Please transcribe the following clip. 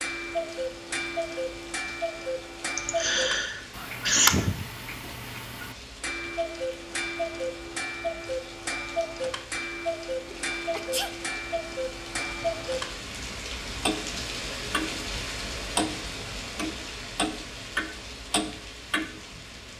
(no speech)